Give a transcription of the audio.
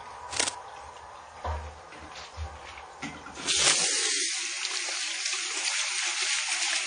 (no speech)